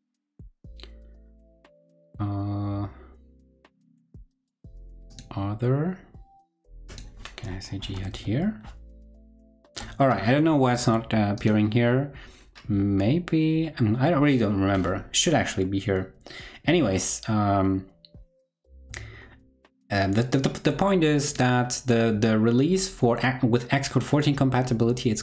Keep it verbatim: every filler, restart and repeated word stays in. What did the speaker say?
Uh, other, can I say jihad here? All right, I don't know why it's not uh, appearing here. Maybe, um, I don't, really don't remember. It should actually be here. Anyways, um, uh, the, the, the point is that the, the release for with Xcode fourteen compatibility, it's